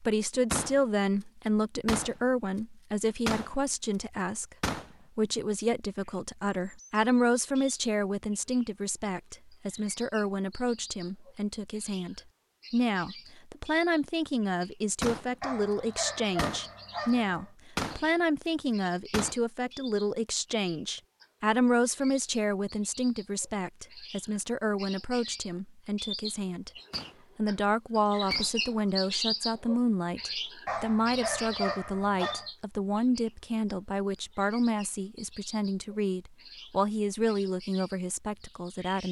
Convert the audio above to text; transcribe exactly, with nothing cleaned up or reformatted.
But he stood still then and looked at Mister Irwin as if he had a question to ask, which it was yet difficult to utter. Adam rose from his chair with instinctive respect as Mister Irwin approached him and took his hand. Now, the plan I'm thinking of is to effect a little exchange. Now, the plan I'm thinking of is to effect a little exchange. Adam rose from his chair with instinctive respect as Mister Irwin approached him and took his hand. And the dark wall opposite the window shuts out the moonlight that might have struggled with the light of the one dip candle by which Bartle Massey is pretending to read, while he is really looking over his spectacles at Adam